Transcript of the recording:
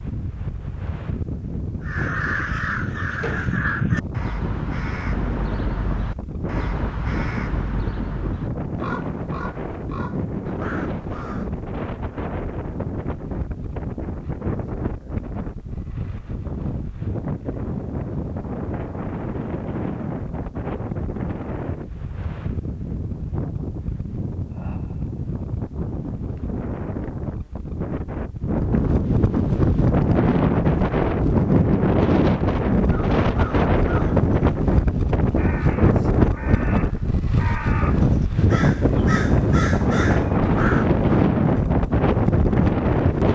(no speech)